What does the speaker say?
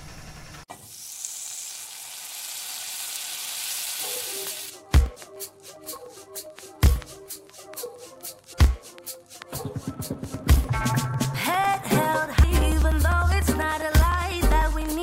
(no speech)